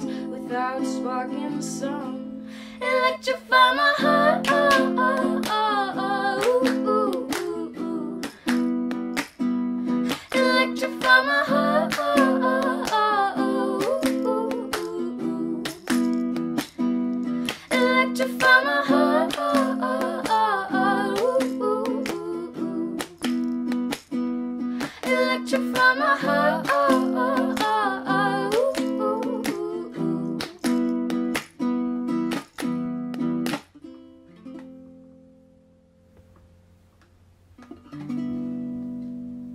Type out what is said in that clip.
without sparking some. Electrify my heart, electrify my heart, electrify my heart, electrify my heart.